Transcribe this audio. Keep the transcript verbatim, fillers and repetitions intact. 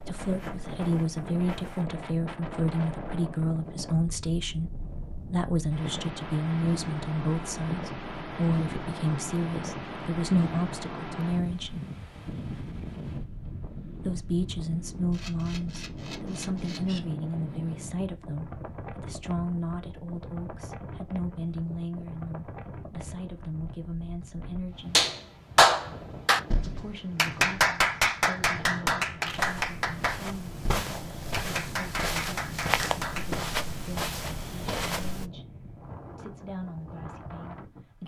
To flirt with Hetty was a very different affair from flirting with a pretty girl of his own station. That was understood to be an amusement on both sides, or if it became serious, there was no obstacle to marriage. Those beaches and smooth lawns, there was something enervating in the very sight of them, but the strong, knotted old oaks had no bending languor in them. The sight of them would give a man some energy. A portion of the complex, over behind the sits down on the grassy bank. The